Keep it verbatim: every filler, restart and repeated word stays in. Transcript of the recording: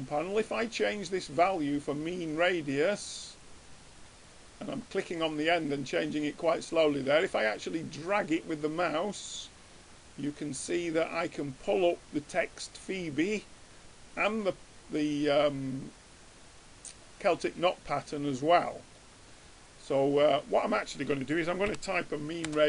panel. If I change this value for mean radius, and I'm clicking on the end and changing it quite slowly there, if I actually drag it with the mouse, you can see that I can pull up the text Phoebe and the, the um, Celtic knot pattern as well. So uh, what I'm actually going to do is I'm going to type a mean radius